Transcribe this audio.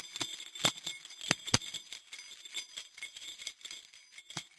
(no speech)